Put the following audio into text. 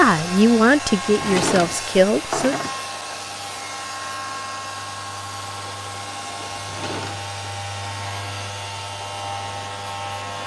You want to get yourselves killed? So